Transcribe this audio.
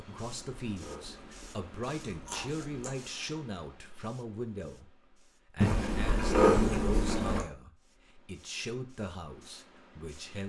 Across the fields, a bright and cheery light shone out from a window, and as the moon rose higher, it showed the house which held